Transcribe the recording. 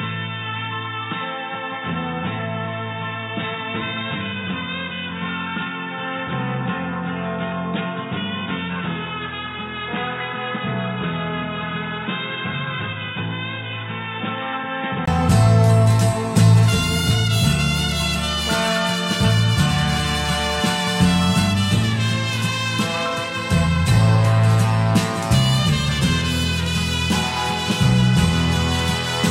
(no speech)